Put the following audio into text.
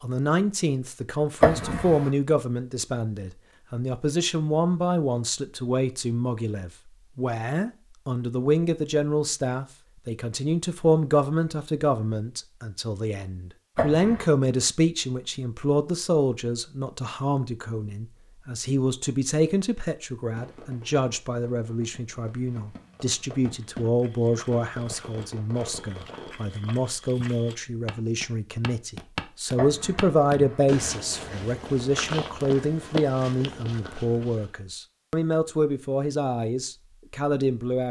On the 19th, the conference to form a new government disbanded, and the opposition one by one slipped away to Mogilev, where, under the wing of the General Staff, they continued to form government after government until the end. Krylenko made a speech in which he implored the soldiers not to harm Dukhonin, as he was to be taken to Petrograd and judged by the Revolutionary Tribunal, distributed to all bourgeois households in Moscow by the Moscow Military Revolutionary Committee, so as to provide a basis for the requisition of clothing for the army and the poor workers. When he melted away before his eyes, Kaledin blew out